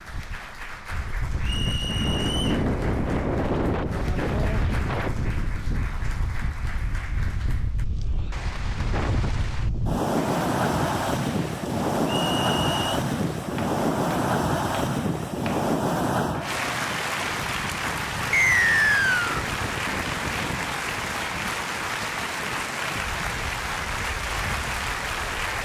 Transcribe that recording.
(no speech)